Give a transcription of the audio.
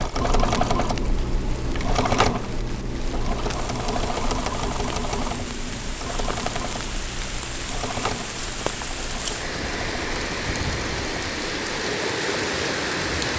(no speech)